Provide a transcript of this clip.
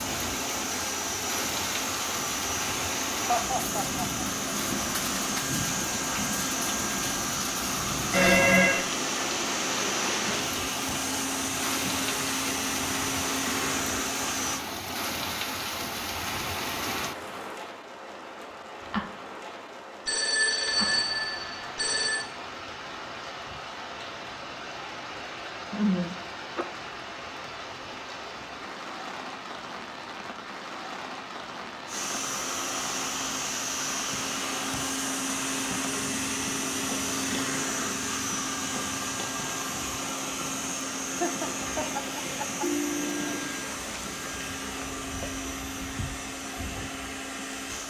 (no speech)